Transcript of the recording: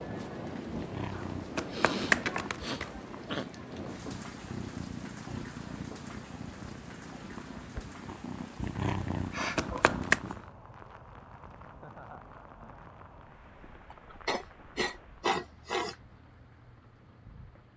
(no speech)